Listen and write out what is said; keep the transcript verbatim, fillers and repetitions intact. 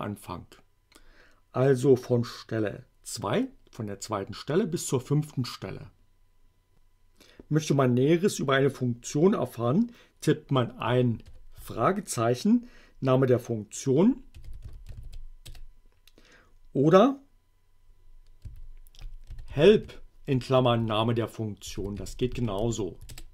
anfangt. Also von Stelle zwei, von der zweiten Stelle bis zur fünften Stelle. Möchte man Näheres über eine Funktion erfahren, tippt man ein Fragezeichen, Name der Funktion oder help in Klammern Name der Funktion. Das geht genauso.